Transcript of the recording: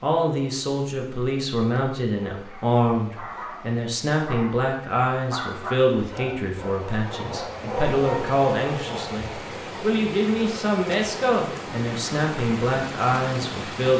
All of these soldier police were mounted and armed, and their snapping black eyes were filled with hatred for Apaches. The peddler called anxiously, "Will you give me some mezcal?" And their snapping black eyes were filled